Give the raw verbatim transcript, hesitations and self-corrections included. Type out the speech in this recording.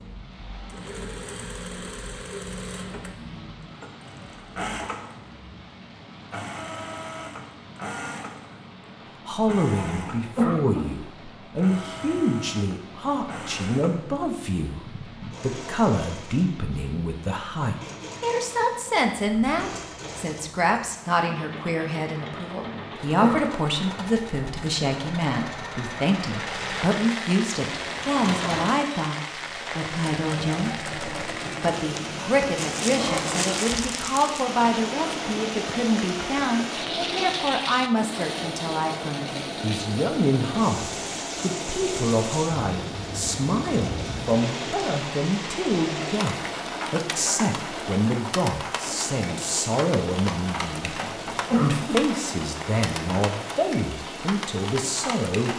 hollowing before you and hugely arching above you, the colour deepening with the height. There's some sense in that, said Scraps, nodding her queer head in approval. He offered a portion of the food to the Shaggy Man, who thanked him, but refused it. That is what I thought, replied Old Joe. But the Cricket Magician said it wouldn't be called for by the recipe if it couldn't be found, and therefore I must search until I find it. Who's young in heart, the people of Horai smiled from birth until death, except when the gods sent sorrow among them, and faces then are buried until the sorrow